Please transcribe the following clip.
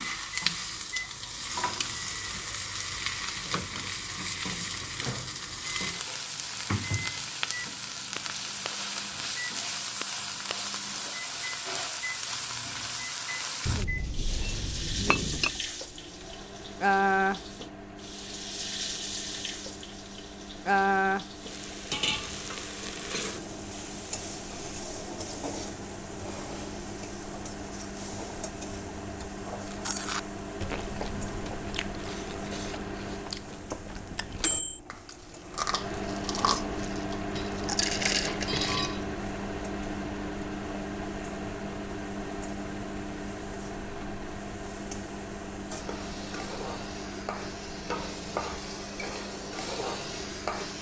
(no speech)